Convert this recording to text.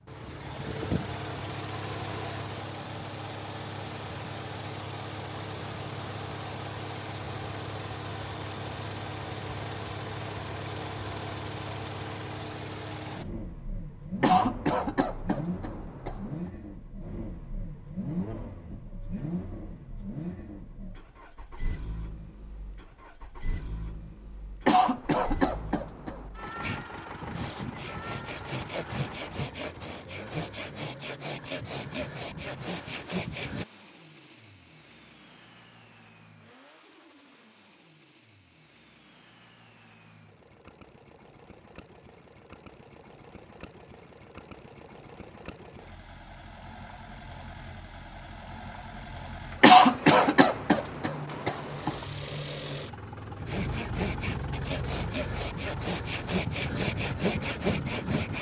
(no speech)